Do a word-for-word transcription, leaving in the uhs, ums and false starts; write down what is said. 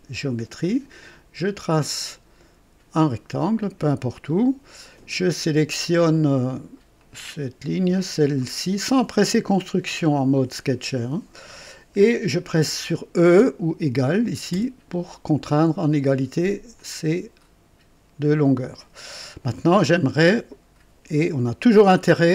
géométrie, je trace un rectangle, peu importe où, je sélectionne cette ligne, celle-ci, sans presser construction en mode sketcher, hein, et je presse sur E ou égal ici pour contraindre en égalité ces deux longueurs. Maintenant, j'aimerais, et on a toujours intérêt